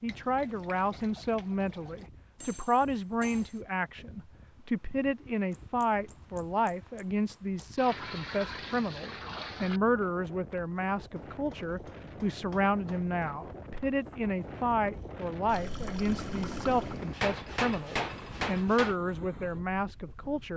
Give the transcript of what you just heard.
He tried to rouse himself mentally, to prod his brain to action, to pit it in a fight for life against these self-confessed criminals and murderers with their mask of culture who surrounded him now. Pit it in a fight for life against these self-confessed criminals and murderers with their mask of culture